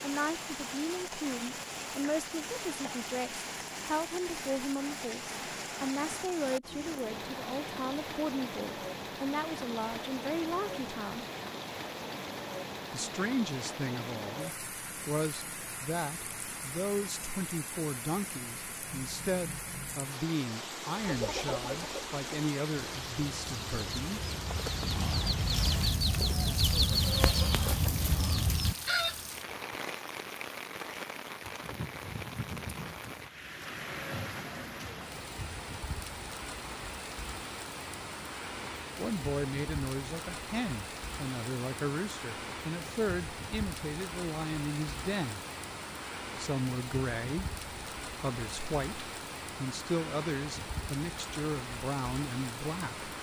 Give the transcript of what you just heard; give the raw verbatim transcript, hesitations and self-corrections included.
a knife with a gleaming plume, and most magnificently dressed, held him before him on the horse, and thus they rode through the wood to the old town of Hordengord, and that was a large and very lively town. The strangest thing of all was that those twenty-four donkeys, instead of being iron-shod like any other beast of burden, one boy made a noise like a hen, another like a rooster, and a third imitated the lion in his den. Some were gray, others white, and still others a mixture of brown and black,